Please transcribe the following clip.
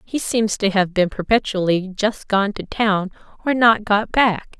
He seems to have been perpetually just gone to town or not got back.